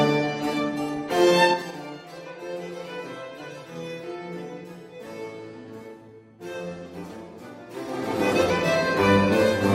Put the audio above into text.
(no speech)